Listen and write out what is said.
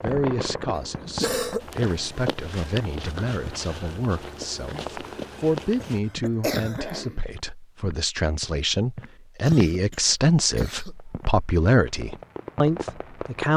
various causes, irrespective of any demerits of the work itself, forbid me to anticipate for this translation any extensive popularity. The